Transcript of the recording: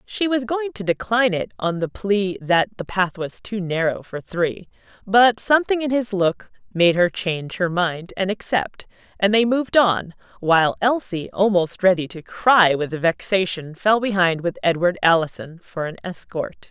She was going to decline it on the plea that the path was too narrow for 3, but something in his look made her change her mind and accept, and they moved on, while Elsie, almost ready to cry with vexation, fell behind with Edward Allison for an escort.